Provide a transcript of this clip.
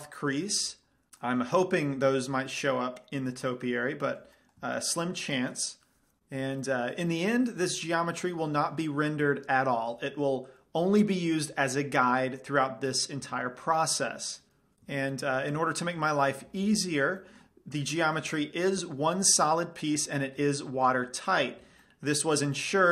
crease. I'm hoping those might show up in the topiary, but slim chance. And in the end, this geometry will not be rendered at all. It will only be used as a guide throughout this entire process. And in order to make my life easier, the geometry is one solid piece and it is watertight. This was ensured